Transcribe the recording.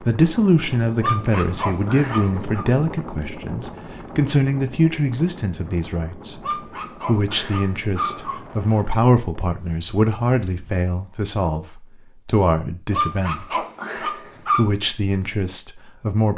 The dissolution of the Confederacy would give room for delicate questions concerning the future existence of these rights, which the interest of more powerful partners would hardly fail to solve, to our disadvantage, which the interest of more